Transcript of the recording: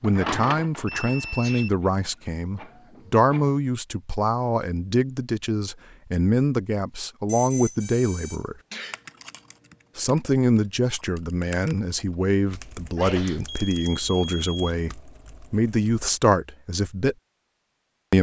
When the time for transplanting the rice came, Dharmu used to plow and dig the ditches and mend the gaps along with the day laborers. Something in the gesture of the man as he waved the bloody and pitying soldiers away made the youth start as if bitten.